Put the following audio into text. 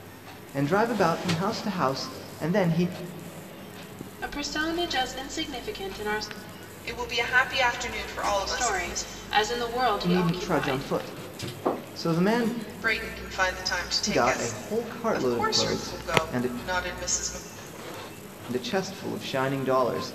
and drive about from house to house, and then he... A personage as insignificant in our... It will be a happy afternoon for all of us. Stories, as in the world we needn't trudge on foot. So the man... Brayden can find the time to take got us. A whole cartload of clothes, and a chest full of shining dollars.